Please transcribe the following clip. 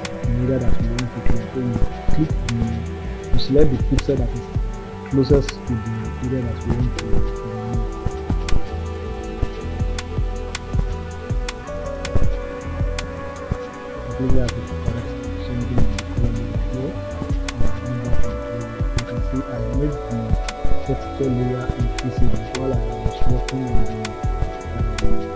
media that you want to click. So you click you select the pixel that is closest to the area that we want to remove. That is correct. Something in the corner here. You can see I made the texture layer increasing while I was working on the